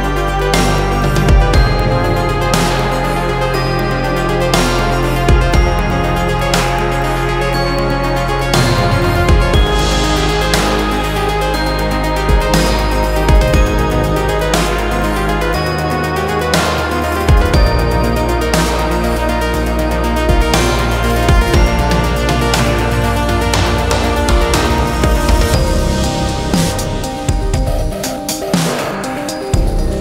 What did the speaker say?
(no speech)